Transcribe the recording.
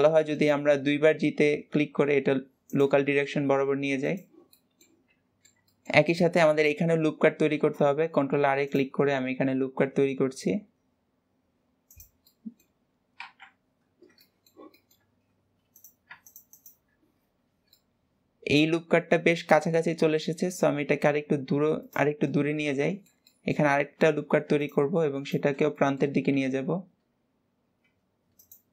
ভালো হয় যদি আমরা দুইবার জিতে ক্লিক করে এটা লোকাল ডিরেকশন বরাবর নিয়ে যাই। একই সাথে আমাদের এখানে লুপ কাট তৈরি করতে হবে। কন্ট্রোল আর এ ক্লিক করে আমি এখানে লুপ কাট তৈরি করছি। এই লুপ কাটটা বেশ কাছাকাছি চলে এসেছে, সো আমি এটাকে আরেকটু দূরে নিয়ে যাই। এখানে আরেকটা লুপ কাট তৈরি করব এবং সেটাকেও প্রান্তের দিকে নিয়ে যাব।